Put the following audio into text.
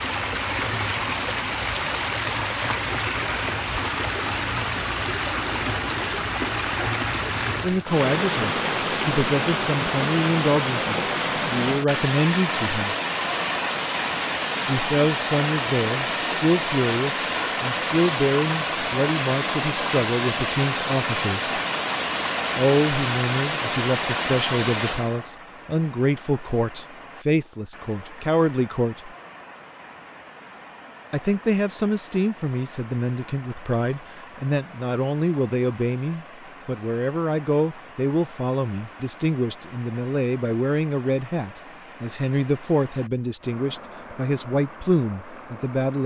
When the coadjutor, who possesses some plenary indulgences, we will recommend you to him. Ufel's son is there, still furious, and still bearing bloody marks of his struggle with the king's officers. "Oh," he murmured as he left the threshold of the palace, "ungrateful court! Faithless court! Cowardly court!" "I think they have some esteem for me," said the mendicant with pride, "and that not only will they obey me, but wherever I go they will follow me, distinguished in the mêlée by wearing a red hat, as Henry IV had been distinguished by his white plume at the battle